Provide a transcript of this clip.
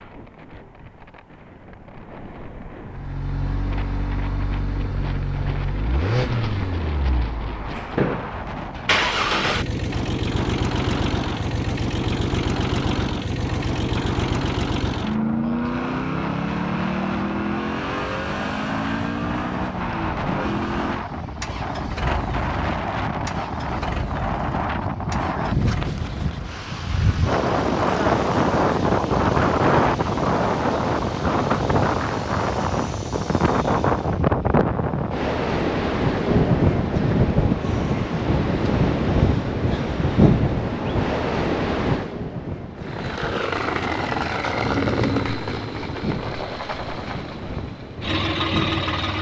(no speech)